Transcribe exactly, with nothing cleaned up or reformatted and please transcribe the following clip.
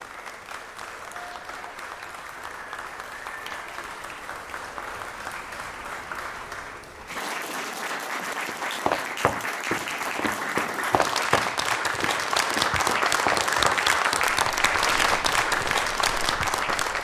(no speech)